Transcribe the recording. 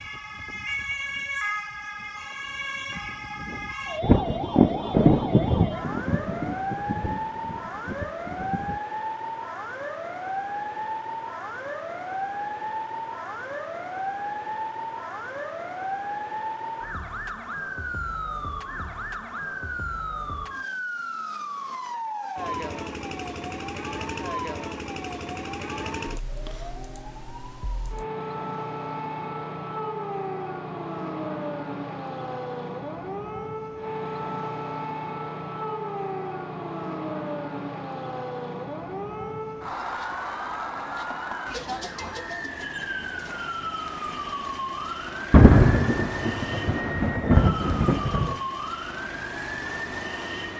(no speech)